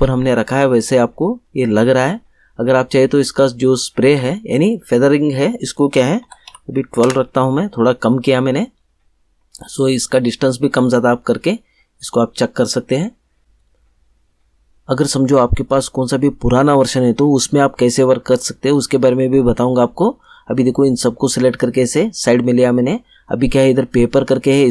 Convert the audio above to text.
ऊपर हमने रखा है वैसे आपको ये लग रहा है। अगर आप चाहे तो इसका जो स्प्रे है यानी फेदरिंग है इसको क्या है अभी 12 रखता हूँ मैं, थोड़ा कम किया मैंने। सो इसका डिस्टेंस भी कम ज़्यादा आप करके इसको आप चेक कर सकते हैं। अगर समझो आपके पास कौन सा भी पुराना वर्जन है तो उसमें आप कैसे वर्क कर सकते हैं उसके बारे में भी बताऊंगा आपको। अभी देखो इन सबको सिलेक्ट करके ऐसे साइड में लिया मैंने। अभी क्या है इधर पेपर करके है